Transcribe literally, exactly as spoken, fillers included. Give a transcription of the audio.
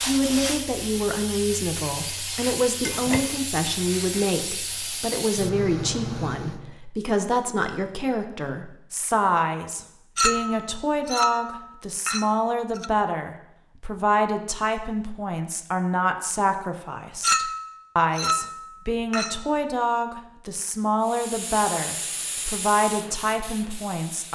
You admitted that you were unreasonable, and it was the only concession you would make. But it was a very cheap one, because that's not your character. Size. Being a toy dog, the smaller the better, provided type and points are not sacrificed. Size. Being a toy dog, the smaller the better, provided type and points